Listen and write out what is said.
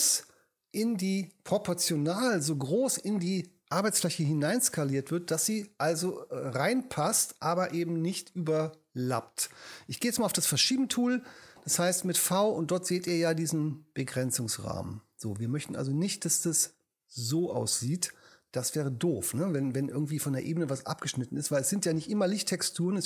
proportional so groß in die Arbeitsfläche hineinskaliert wird, dass sie also reinpasst, aber eben nicht überlappt. Ich gehe jetzt mal auf das Verschieben-Tool. Das heißt mit V und dort seht ihr ja diesen Begrenzungsrahmen. So, wir möchten also nicht, dass das so aussieht. Das wäre doof, ne? Wenn irgendwie von der Ebene was abgeschnitten ist, weil es sind ja nicht immer Lichttexturen.